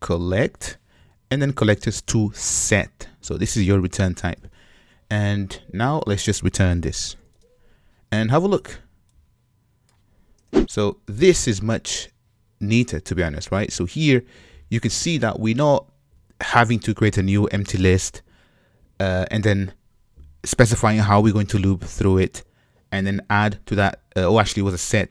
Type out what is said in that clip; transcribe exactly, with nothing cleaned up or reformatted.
collect, and then collectors to set. So this is your return type. And now let's just return this and have a look. So this is much neater, to be honest, right? So here you can see that we're not having to create a new empty list uh, and then specifying how we're going to loop through it and then add to that. Uh, oh, actually it was a set